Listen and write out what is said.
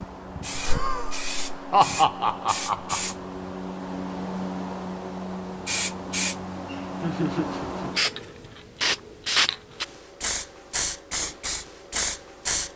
(no speech)